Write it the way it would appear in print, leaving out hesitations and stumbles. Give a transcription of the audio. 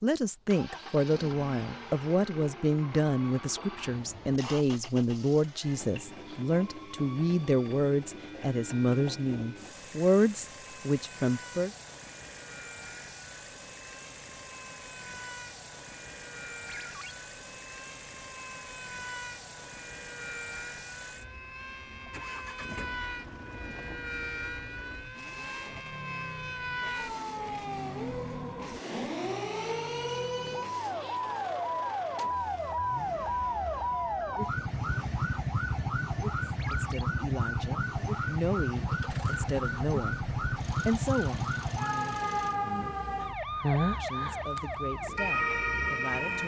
Let us think for a little while of what was being done with the scriptures in the days when the Lord Jesus learnt to read their words at his mother's knee, words which from first instead of Elijah, with Noe instead of Noah, and so on. Actions of the great staff, the latter